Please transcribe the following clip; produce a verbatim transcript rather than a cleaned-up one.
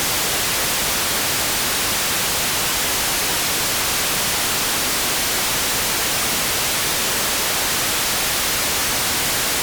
(no speech)